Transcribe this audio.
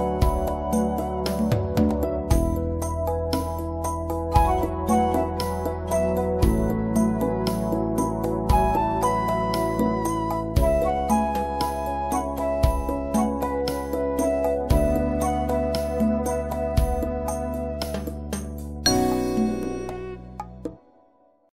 (no speech)